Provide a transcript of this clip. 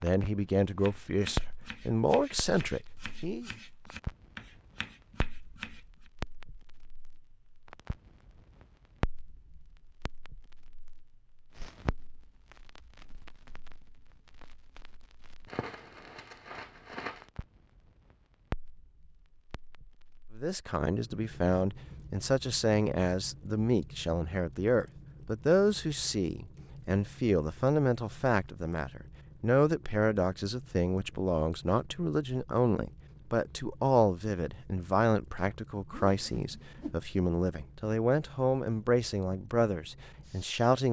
Then he began to grow fiercer and more eccentric. This kind is to be found in such a saying as, "The meek shall inherit the earth." But those who see and feel the fundamental fact of the matter know that paradox is a thing which belongs not to religion only, but to all vivid and violent practical crises of human living, till they went home embracing like brothers and shouting